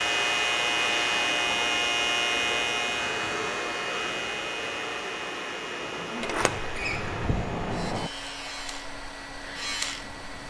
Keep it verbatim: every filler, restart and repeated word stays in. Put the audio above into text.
(no speech)